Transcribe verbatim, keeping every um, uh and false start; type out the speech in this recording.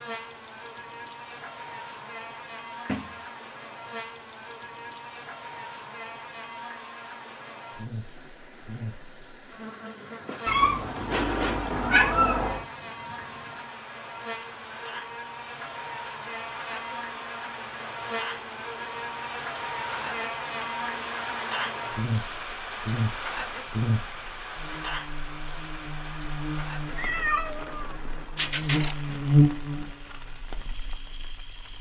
(no speech)